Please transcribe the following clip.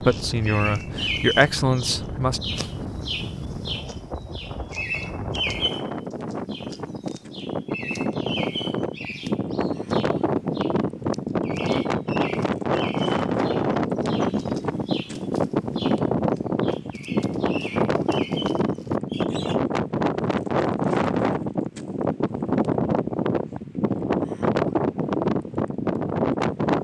But, Signora, your excellence must...